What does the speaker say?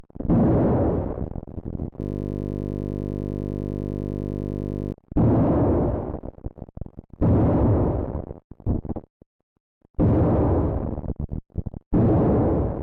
(no speech)